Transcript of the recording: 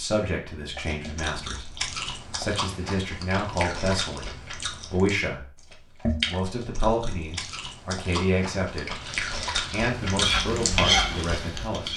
subject to this change of masters, such as the district now called Thessaly, Boeotia, most of the Peloponnese, Arcadia excepted, and the most fertile parts of the Restant Hellas.